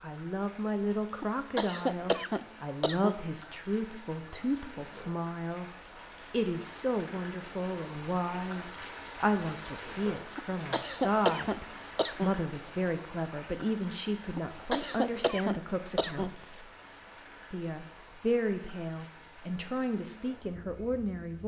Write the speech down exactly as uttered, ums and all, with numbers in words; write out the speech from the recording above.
I love my little crocodile. I love his truthful, toothful smile. It is so wonderful and wide. I like to see it from outside. Mother was very clever, but even she could not quite understand the cook's accounts. Thea, very pale and trying to speak in her ordinary